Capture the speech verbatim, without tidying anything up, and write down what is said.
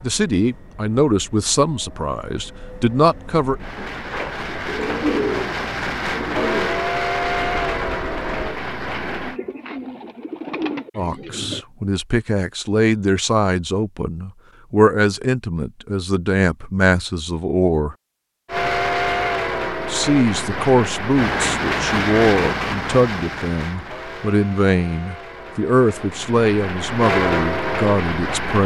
The city, I noticed with some surprise, did not cover Ox, when his pickaxe laid their sides open, were as intimate as the damp masses of ore. Seized the coarse boots which she wore and tugged at them, but in vain. The earth which lay on his motherly guarded its prey.